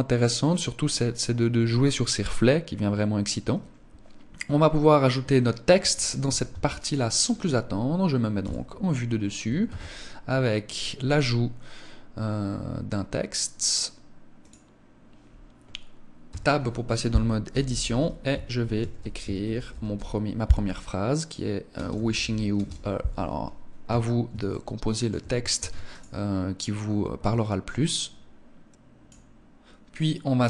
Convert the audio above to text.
intéressante, surtout c'est de jouer sur ces reflets qui devient vraiment excitant. On va pouvoir ajouter notre texte dans cette partie-là sans plus attendre. Je me mets donc en vue de dessus avec l'ajout d'un texte. Tab pour passer dans le mode édition et je vais écrire ma première phrase qui est wishing you. Alors à vous de composer le texte qui vous parlera le plus. Puis on va